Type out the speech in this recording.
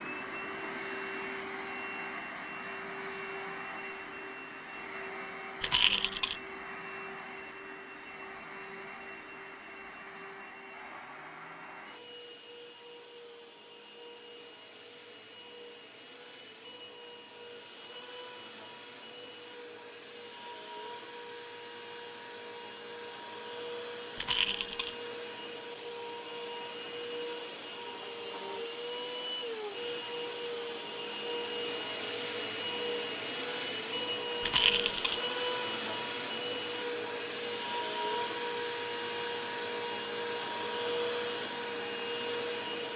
(no speech)